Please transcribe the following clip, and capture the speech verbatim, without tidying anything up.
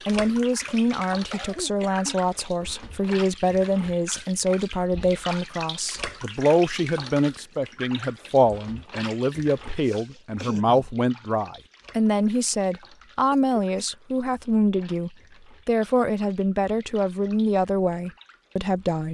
And when he was clean armed, he took Sir Launcelot's horse, for he was better than his, and so departed they from the cross. The blow she had been expecting had fallen, and Olivia paled, and her mouth went dry. And then he said, Ah, Melius, who hath wounded you? Therefore it had been better to have ridden the other way, but have died.